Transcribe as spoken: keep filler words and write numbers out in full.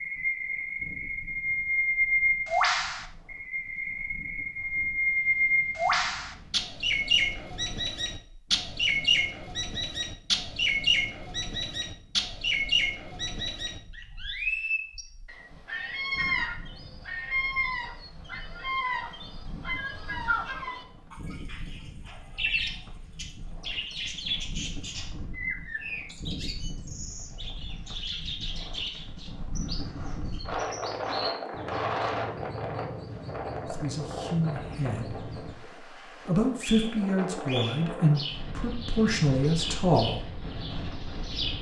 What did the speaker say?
There's a human head, about fifty yards wide and proportionally as tall.